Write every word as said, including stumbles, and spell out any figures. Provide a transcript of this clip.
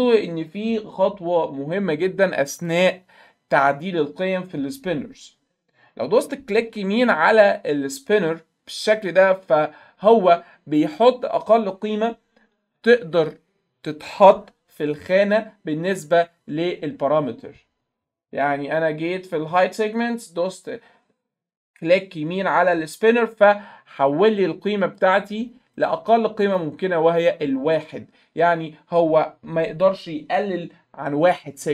ان في خطوه مهمه جدا اثناء تعديل القيم في السبينرز. لو دوست كليك يمين على السبينر بالشكل ده فهو بيحط اقل قيمه تقدر تتحط في الخانه بالنسبه للبارامتر. يعني انا جيت في الهايت سيجمنتس دوست كليك يمين على السبينر فحول لي القيمه بتاعتي لاقل قيمه ممكنه وهي الواحد. يعني هو ما يقدرش يقلل عن واحد